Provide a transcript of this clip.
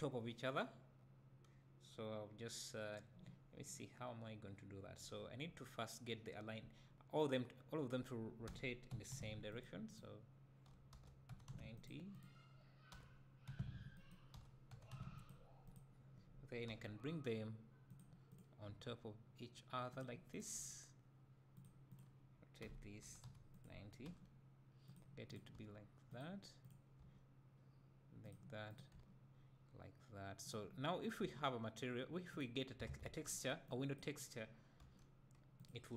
top of each other. So I'll just let me see, how am I going to do that? So I need to first get the align, all of them to rotate in the same direction. So 90. Then I can bring them on top of each other like this. Rotate this 90. Get it to be like that, like that, like that. So now if we have a material, if we get a texture, a window texture, it will